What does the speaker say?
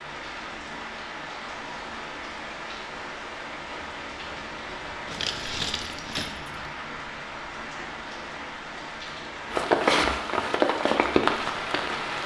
(no speech)